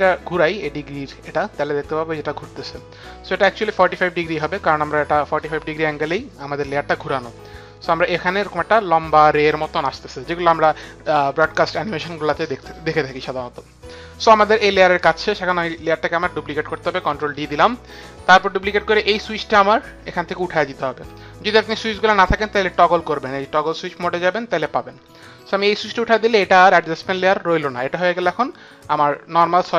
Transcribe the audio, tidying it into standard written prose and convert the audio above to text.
ঘুরাই এই ডিগ্রির এটা, তাহলে দেখতে পাবো যেটা ঘুরতেছে। সো এটা অ্যাকচুয়ালি 45 ডিগ্রি হবে, কারণ আমরা এটা 45 ডিগ্রি অ্যাঙ্গেলেই আমাদের লেয়ারটা ঘুরানো। সো আমরা এখানে এরকম একটা লম্বা রের মতন আসতেছে, যেগুলো আমরা ব্রডকাস্ট অ্যানিমেশনগুলোতে দেখে থাকি সাধারণত। সো আমাদের এই লেয়ারের কাজ শেষ। এখন এই লেয়ারটাকে আমার ডুপ্লিকেট করতে হবে, কন্ট্রোল ডি দিলাম। তারপর ডুপ্লিকেট করে এই সুইচটা আমার এখান থেকে উঠায় দিতে হবে। যদি আপনি সুইচগুলো না থাকেন তাহলে টগল করবেন, এই টগল সুইচ মোডে যাবেন, তাহলে পাবেন। সো আমি এই সুইচটা উঠায় দিলে এটা আর অ্যাডজাস্টমেন্ট লেয়ার রইল না, এটা হয়ে গেল এখন আমার নর্মাল